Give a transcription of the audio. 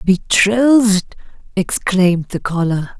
"Betrothed!" exclaimed the collar.